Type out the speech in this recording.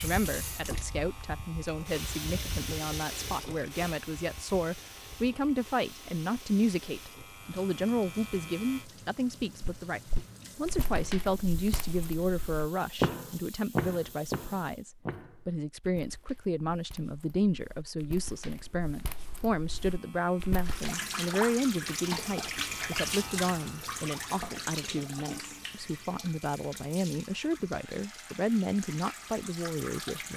Remember, added the scout, tapping his own head significantly on that spot where Gamut was yet sore, we come to fight, and not to musicate. Until the general whoop is given, nothing speaks but the rifle. Once or twice he felt induced to give the order for a rush, and to attempt the village by surprise, but his experience quickly admonished him of the danger of so useless an experiment. Orm stood at the brow of the mountain, on the very edge of the giddy height, with uplifted arms, in an awful attitude of menace. Those who fought in the Battle of Miami assured the writer the red men could not fight the warriors with